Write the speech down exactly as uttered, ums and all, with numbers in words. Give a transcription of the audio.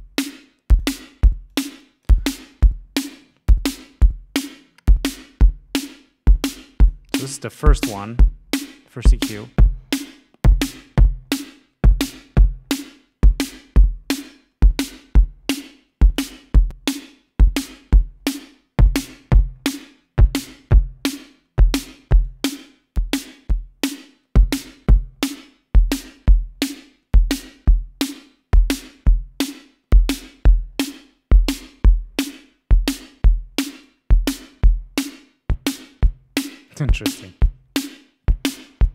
So this is the first one, first E Q. Interesting.